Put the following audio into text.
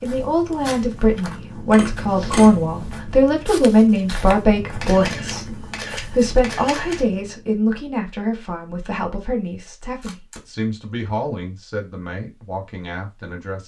In the old land of Brittany, once called Cornwall, there lived a woman named Barbaik Boyce, who spent all her days in looking after her farm with the help of her niece, Stephanie. "It seems to be hauling," said the mate, walking aft and addressing